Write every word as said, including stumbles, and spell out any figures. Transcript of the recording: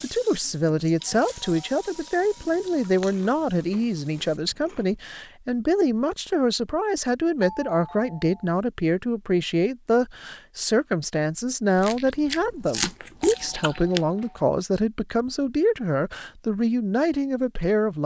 particular civility itself to each other, but very plainly they were not at ease in each other's company, and Billy, much to her surprise, had to admit that Arkwright did not appear to appreciate the circumstances now that he had them, least helping along the cause that had become so dear to her, the reuniting of a pair of